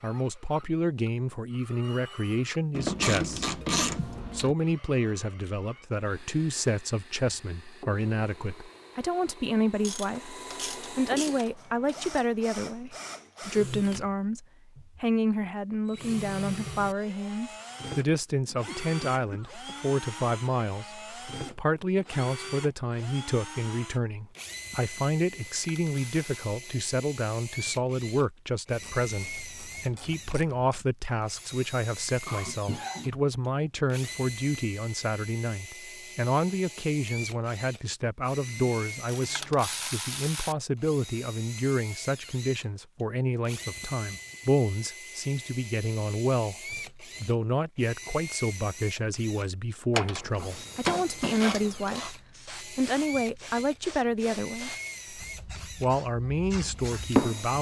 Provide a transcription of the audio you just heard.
Our most popular game for evening recreation is chess. So many players have developed that our 2 sets of chessmen are inadequate. I don't want to be anybody's wife. And anyway, I liked you better the other way. Drooped in his arms, hanging her head and looking down on her flowery hands. The distance of Tent Island, 4 to 5 miles, partly accounts for the time he took in returning. I find it exceedingly difficult to settle down to solid work just at present, and keep putting off the tasks which I have set myself. It was my turn for duty on Saturday night, and on the occasions when I had to step out of doors I was struck with the impossibility of enduring such conditions for any length of time. Bones seems to be getting on well, though not yet quite so buckish as he was before his trouble. I don't want to be anybody's wife, and anyway, I liked you better the other way. While our main storekeeper